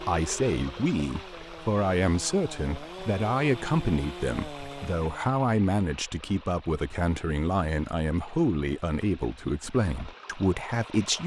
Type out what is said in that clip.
I say we, for I am certain that I accompanied them, though how I managed to keep up with a cantering lion I am wholly unable to explain. Would have its